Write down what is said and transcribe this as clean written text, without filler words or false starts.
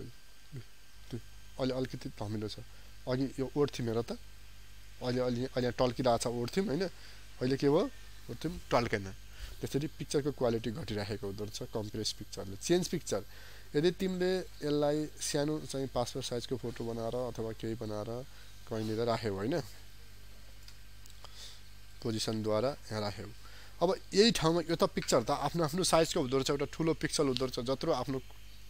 अहिले अलिकति धमिलो छ अघि यो ओढ्थ्यौं हेर त अहिले टल्किरहेछ ओढ्थ्यौं हैन अहिले के भयो ओढ्थ्यौं टल्केन त्यसरी पिक्चरको क्वालिटी घटिराखेको हुँदो रहेछ कम्प्रेस पिक्चरले चेन्ज पिक्चर यदि तिमीले यसलाई सानो चाहिँ पासपोर्ट साइजको फोटो बनाएर अथवा केही बनाएर कहीँनिर राख्यौ हैन पोजिसन द्वारा यहाँ राख्यौ अब यही ठाउँमा यो त पिक्चर त आफ्नो आफ्नो साइजको हुँदो रहेछ एउटा ठुलो पिक्सल हुँदो रहेछ जत्रो आफ्नो